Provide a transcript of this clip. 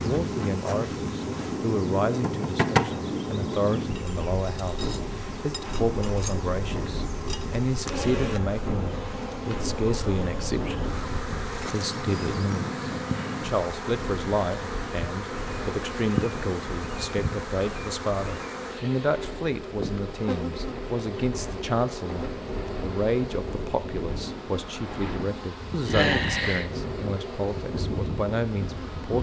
walking and oracles who were rising to distinction and authority in the lower house. His deportment was ungracious, and he succeeded in making them, with scarcely an exception, his deadly enemies. Charles fled for his life, and, with extreme difficulty, escaped the fate of his father. When the Dutch fleet was in the Thames, it was against the Chancellor. The rage of the populace was chiefly directed. His own experience in English politics was by no means